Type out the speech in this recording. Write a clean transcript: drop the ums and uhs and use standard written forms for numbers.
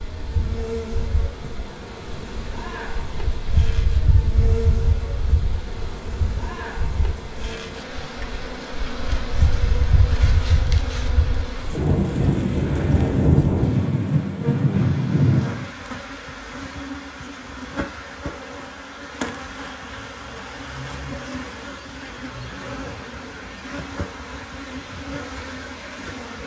(no speech)